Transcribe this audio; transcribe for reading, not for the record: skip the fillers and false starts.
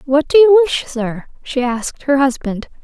"What do you wish, sir?" she asked her husband.